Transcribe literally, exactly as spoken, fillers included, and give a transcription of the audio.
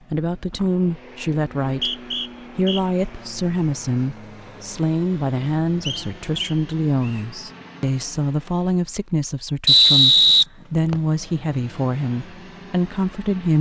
And about the tomb she let write, Here lieth Sir Hemison, slain by the hands of Sir Tristram de Lyones. They saw the falling of sickness of Sir Tristram, then was he heavy for him, and comforted him